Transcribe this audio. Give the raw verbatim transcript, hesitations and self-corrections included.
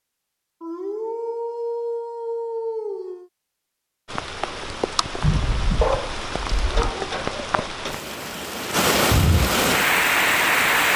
(no speech)